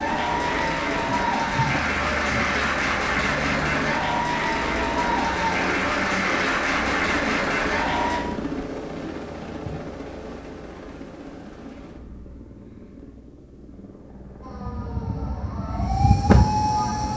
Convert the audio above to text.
(no speech)